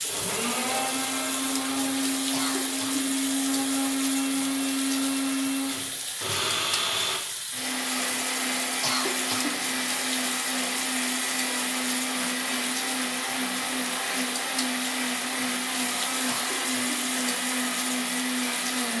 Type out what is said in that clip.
(no speech)